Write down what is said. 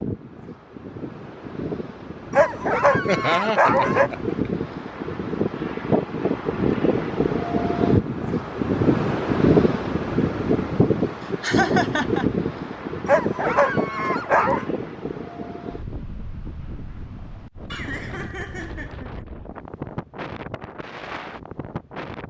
(no speech)